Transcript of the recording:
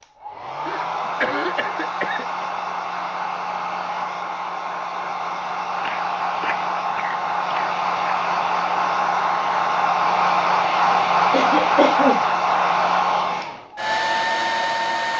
(no speech)